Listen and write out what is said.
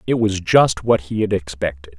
It was just what he had expected.